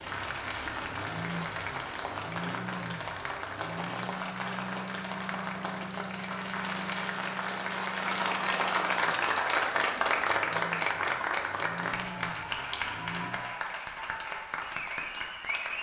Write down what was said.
(no speech)